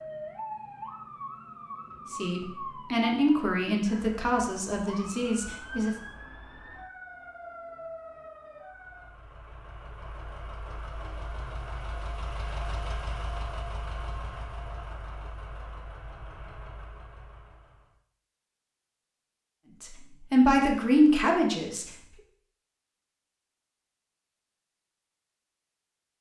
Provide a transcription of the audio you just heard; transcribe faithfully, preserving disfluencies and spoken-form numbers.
C. And an inquiry into the causes of the disease is a and by the green cabbages.